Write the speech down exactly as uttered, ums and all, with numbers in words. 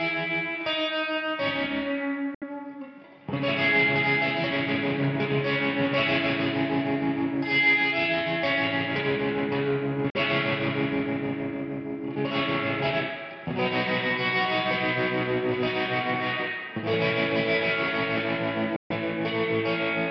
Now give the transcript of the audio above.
(no speech)